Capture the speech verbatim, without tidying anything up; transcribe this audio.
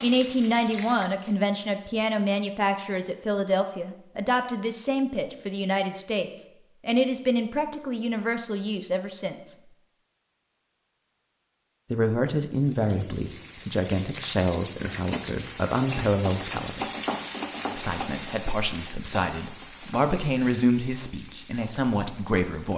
In eighteen ninety-one, a convention of piano manufacturers at Philadelphia adopted this same pitch for the United States, and it has been in practically universal use ever since. They reverted invariably to gigantic shells and howitzers of unparalleled caliber. Excitement had partially subsided. Barbicane resumed his speech in a somewhat graver voice.